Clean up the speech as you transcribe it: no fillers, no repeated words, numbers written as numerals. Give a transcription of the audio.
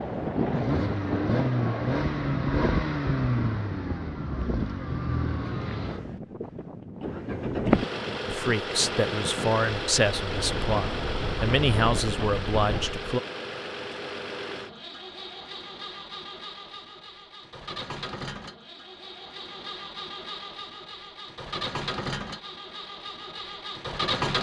Freaks that was far in excess of the supply, and many houses were obliged to close.